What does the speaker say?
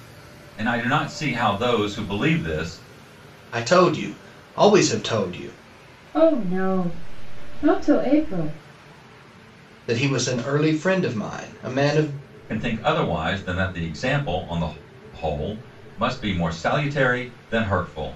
And I do not see how those who believe this... I told you. Always have told you. Oh, no. Not till April. That he was an early friend of mine, a man of... Can think otherwise than that the example, on the whole, must be more salutary than hurtful.